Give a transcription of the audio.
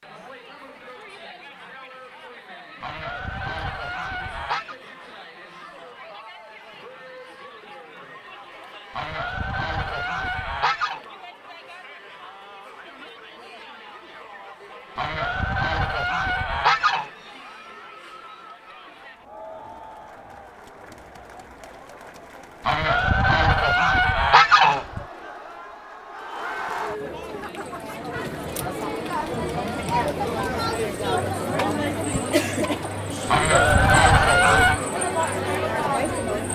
(no speech)